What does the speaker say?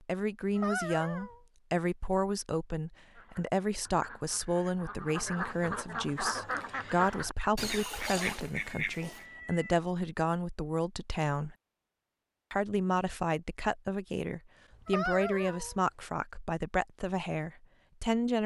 Every green was young, every pore was open, and every stalk was swollen with the racing currents of juice. God was palpably present in the country, and the devil had gone with the world to town. Hardly modified the cut of a gaiter, the embroidery of a smock frock by the breadth of a hair. 10